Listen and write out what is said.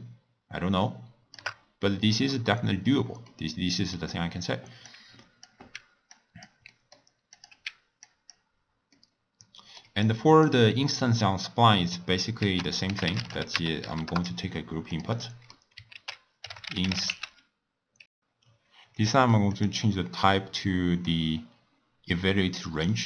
I don't know, but this is definitely doable. This is the thing I can say. And for the instance on spline, it's basically the same thing. That's it. I'm going to take a group input. This time I'm going to change the type to the evaluate range.